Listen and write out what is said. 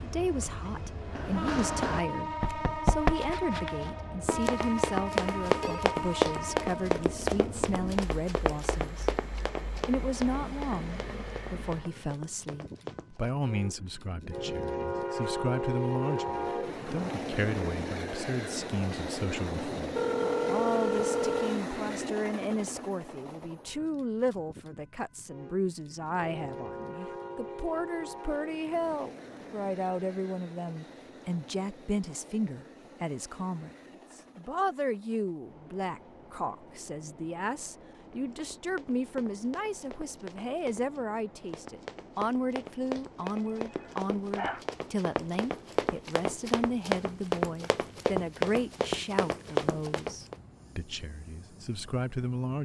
The day was hot, and he was tired, so he entered the gate and seated himself under a clump of bushes covered with sweet-smelling red blossoms. And it was not long before he fell asleep. By all means, subscribe to charities. Subscribe to them largely. Don't get carried away by absurd schemes of social reform. All this ticking plaster in Enniscorthy will be too little for the cuts and bruises I have on me. The porter's purty hell, cried out every one of them, and Jack bent his finger at his comrades. Bother you, black cock, says the ass. You disturbed me from as nice a wisp of hay as ever I tasted. Onward it flew, onward, onward, till at length it rested on the head of the boy. Then a great shout arose. To charities, subscribe to them large.